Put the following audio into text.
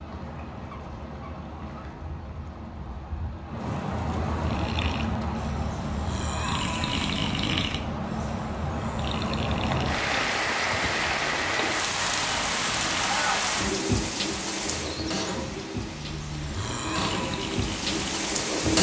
(no speech)